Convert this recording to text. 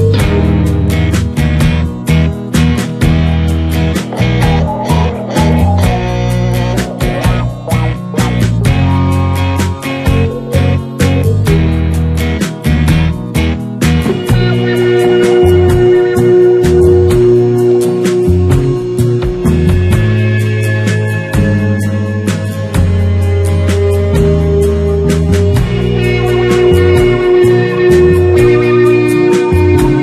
(no speech)